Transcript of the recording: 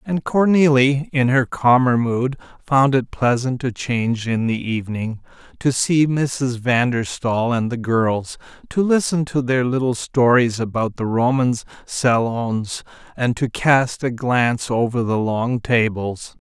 And Cornélie, in her calmer mood, found it pleasant to change in the evening, to see Mrs. van der Staal and the girls, to listen to their little stories about the Roman salons, and to cast a glance over the long tables.